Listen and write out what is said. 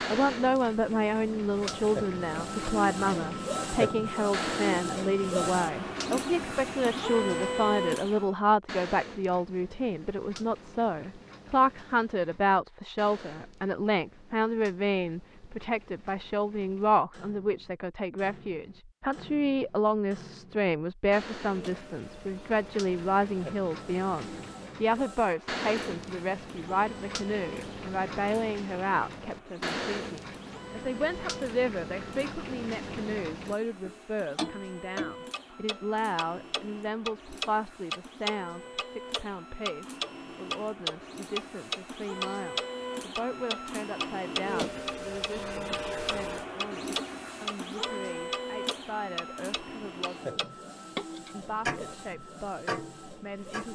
I want no one but my own little children now, replied Mother, taking Harold's hand and leading the way. Elsie expected her children to find it a little hard to go back to the old routine, but it was not so. Clark hunted about for shelter, and at length found a ravine protected by shelving rock under which they could take refuge. Country along this stream was bare for some distance, with gradually rising hills beyond. The other boats hastened to the rescue right of the canoe, and by bailing her out, kept her from sinking. As they went up the river, they frequently met canoes loaded with furs coming down. It is loud, and resembles precisely the sound of a 6-pound piece of ordnance a distance of 3 miles. The boat would have turned upside down, but the resistance was unzippery, 8-sided, earth-covered lodges, and basket-shaped boat made an